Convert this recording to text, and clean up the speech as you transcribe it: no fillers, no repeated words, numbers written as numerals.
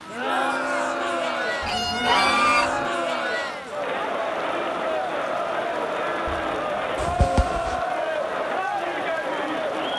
(no speech)